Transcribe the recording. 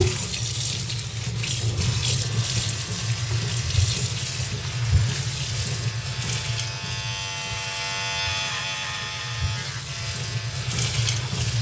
(no speech)